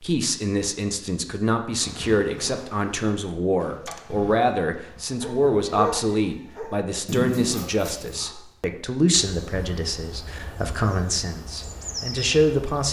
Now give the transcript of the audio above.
Peace in this instance could not be secured except on terms of war, or rather, since war was obsolete, by the sternness of justice. To loosen the prejudices of common sense, and to show the possibility